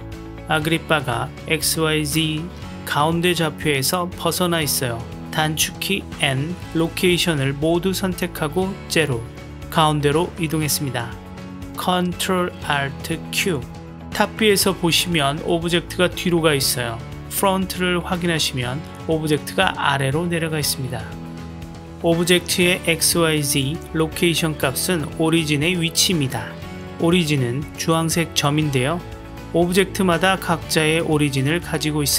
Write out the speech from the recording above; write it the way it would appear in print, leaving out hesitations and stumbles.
아그리빠가 XYZ 가운데 좌표에서 벗어나 있어요. 단축키 N, 로케이션을 모두 선택하고 제로, 가운데로 이동했습니다. Ctrl Alt Q. 탑뷰에서 보시면 오브젝트가 뒤로 가 있어요. 프론트를 확인하시면 오브젝트가 아래로 내려가 있습니다. 오브젝트의 XYZ 로케이션 값은 오리진의 위치입니다. 오리진은 주황색 점인데요. 오브젝트마다 각자의 오리진을 가지고 있습니다.